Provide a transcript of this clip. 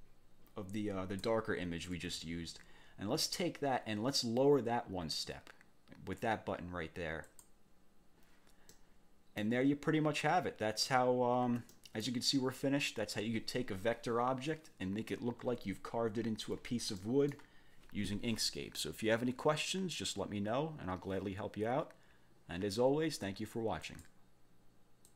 the darker image we just used, and let's take that and let's lower that one step with that button right there. And there you pretty much have it. That's how, as you can see, we're finished. That's how you could take a vector object and make it look like you've carved it into a piece of wood using Inkscape. So if you have any questions, just let me know and I'll gladly help you out. And as always, thank you for watching.